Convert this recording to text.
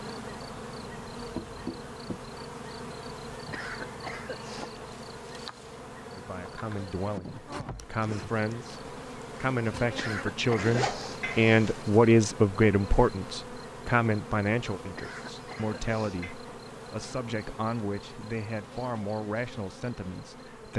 By a common dwelling, common friends, common affection for children, and what is of great importance, common financial interests, mortality, a subject on which they had far more rational sentiments